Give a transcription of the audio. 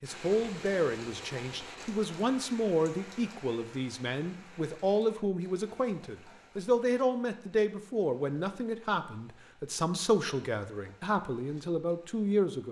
His whole bearing was changed. He was once more the equal of these men, with all of whom he was acquainted, as though they had all met the day before, when nothing had happened at some social gathering, happily until about 2 years ago.